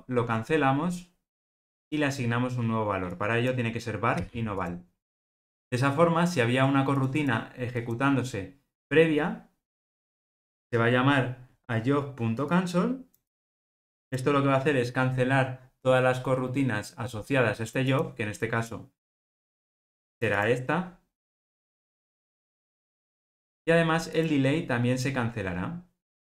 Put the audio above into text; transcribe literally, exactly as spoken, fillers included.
lo cancelamos y le asignamos un nuevo valor. Para ello tiene que ser var y no val. De esa forma, si había una corrutina ejecutándose previa, se va a llamar a job.cancel. Esto lo que va a hacer es cancelar todas las corrutinas asociadas a este job, que en este caso será esta. Y además el delay también se cancelará.